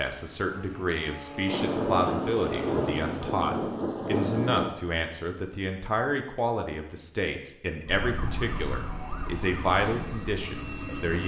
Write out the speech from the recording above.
a certain degree of specious plausibility for the untaught, it is enough to answer that the entire equality of the States in every particular is a vital condition of their unity.